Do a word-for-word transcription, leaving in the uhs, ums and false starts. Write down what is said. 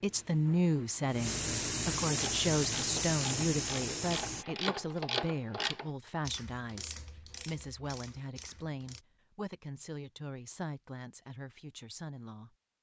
It's the new setting. Of course, it shows the stone beautifully, but it looks a little bare to old-fashioned eyes, Missus Welland had explained, with a conciliatory side glance at her future son-in-law.